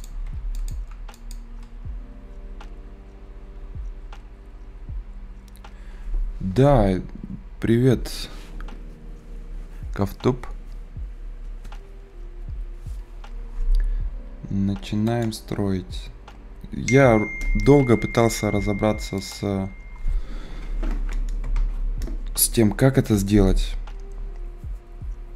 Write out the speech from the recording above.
Да, привет, Ковтоп. Начинаем строить. Я долго пытался разобраться с тем, как это сделать.